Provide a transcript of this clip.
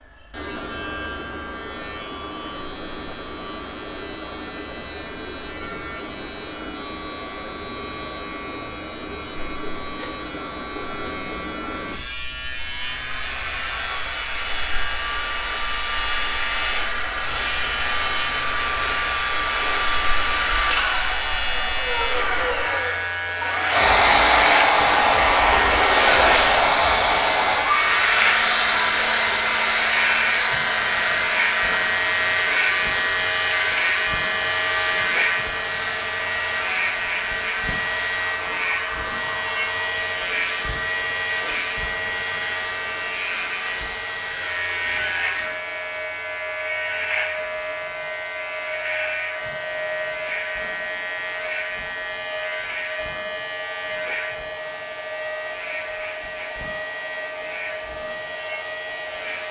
(no speech)